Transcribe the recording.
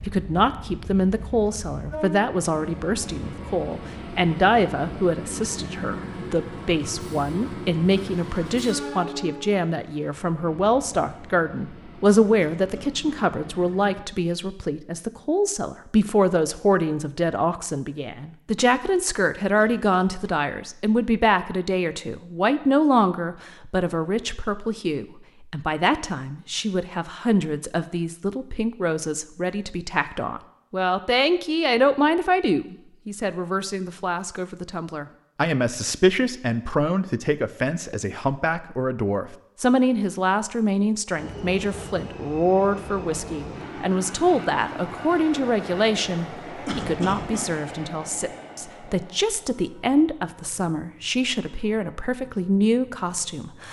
He could not keep them in the coal cellar, for that was already bursting with coal, and Diva, who had assisted her, the base one, in making a prodigious quantity of jam that year from her well-stocked garden, was aware that the kitchen cupboards were like to be as replete as the coal cellar before those hoardings of dead oxen began. The jacket and skirt had already gone to the dyer's, and would be back in a day or two, white no longer, but of a rich purple hue, and by that time she would have hundreds of these little pink roses ready to be tacked on. "Well, thank ye, I don't mind if I do," he said, reversing the flask over the tumbler. "I am as suspicious and prone to take offense as a humpback or a dwarf." Summoning his last remaining strength, Major Flint roared for whiskey, and was told that, according to regulation, he could not be served until 6, that just at the end of the summer she should appear in a perfectly new costume,